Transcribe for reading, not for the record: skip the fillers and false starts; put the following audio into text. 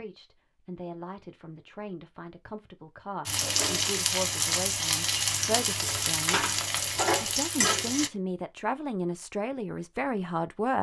reached, and they alighted from the train to find a comfortable car and drew the horses away from them. Fergus exclaimed, "It doesn't seem to me that travelling in Australia is very hard work."